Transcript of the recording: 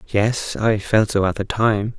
Yes, I felt so at the time.